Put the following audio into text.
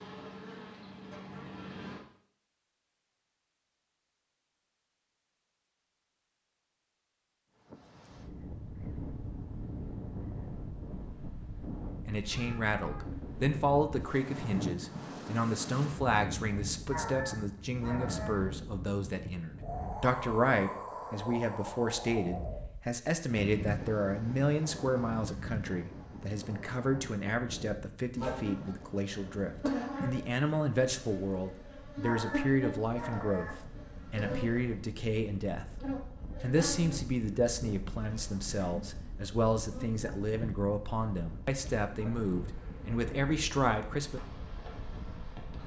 and a chain rattled. Then followed the creak of hinges, and on the stone flags rang the footsteps and the jingling of spurs of those that entered. Dr. Wright, as we have before stated, has estimated that there are 1 million square miles of country that has been covered to an average depth of 50 feet with glacial drift. In the animal and vegetable world, there is a period of life and growth, and a period of decay and death. And this seems to be the destiny of planets themselves, as well as the things that live and grow upon them. By step they moved, and with every stride